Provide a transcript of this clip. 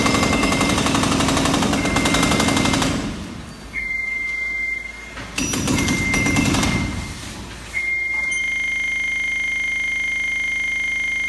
(no speech)